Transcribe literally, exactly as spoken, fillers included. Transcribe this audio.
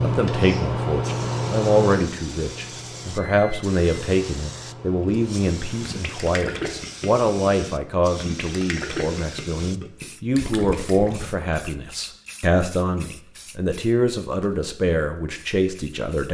Let them take my fortune. I am already too rich, and perhaps when they have taken it, they will leave me in peace and quietness. What a life I caused you to lead, poor Maximilian. You who were formed for happiness, cast on me, and the tears of utter despair which chased each other